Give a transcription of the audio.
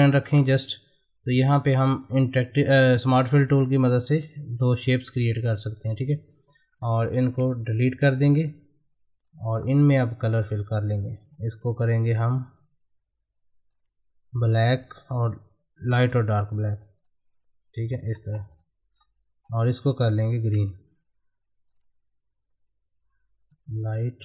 ध्यान रखें जस्ट। तो यहाँ पे हम इंटरेक्टिव स्मार्ट फिल टूल की मदद से 2 शेप्स क्रिएट कर सकते हैं, ठीक है। और इनको डिलीट कर देंगे और इनमें अब कलर फिल कर लेंगे। इसको करेंगे हम ब्लैक और लाइट और डार्क ब्लैक, ठीक है, इस तरह। और इसको कर लेंगे ग्रीन, लाइट